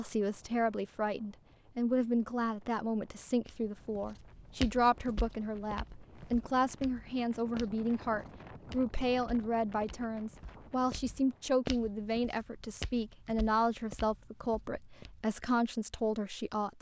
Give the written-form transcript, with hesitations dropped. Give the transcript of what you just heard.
Elsie was terribly frightened, and would have been glad at that moment to sink through the floor. She dropped her book in her lap, and clasping her hands over her beating heart, grew pale and red by turns, while she seemed choking with the vain effort to speak and acknowledge herself the culprit, as conscience told her she ought.